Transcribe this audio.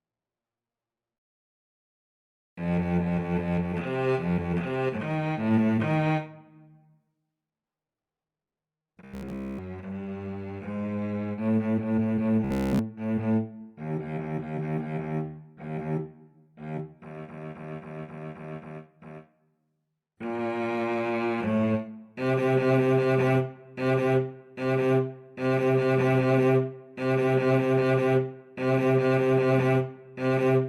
(no speech)